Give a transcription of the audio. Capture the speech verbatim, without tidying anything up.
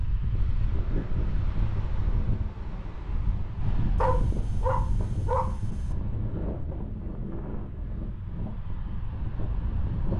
(no speech)